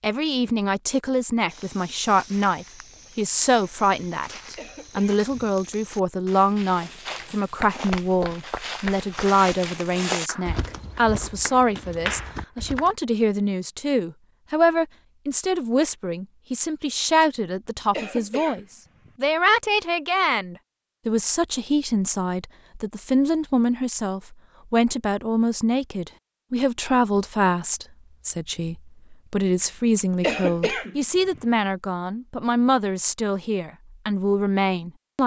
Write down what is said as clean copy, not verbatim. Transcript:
Every evening I tickle his neck with my sharp knife. He is so frightened at it." And the little girl drew forth a long knife from a crack in the wall and let it glide over the reindeer's neck. Alice was sorry for this, as she wanted to hear the news too. However, instead of whispering, he simply shouted at the top of his voice, "They're at it again!" There was such a heat inside that the Finland woman herself went about almost naked. "We have travelled fast," said she, "but it is freezingly cold. You see that the men are gone, but my mother is still here, and will remain.